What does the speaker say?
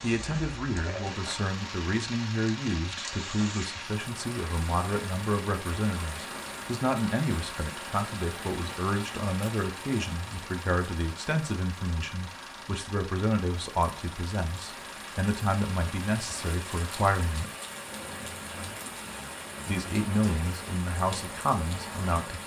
The attentive reader will discern that the reasoning here used to prove the sufficiency of a moderate number of representatives does not in any respect contradict what was urged on another occasion with regard to the extensive information which the representatives ought to possess, and the time that might be necessary for acquiring it. These 8 millions in the House of Commons amount to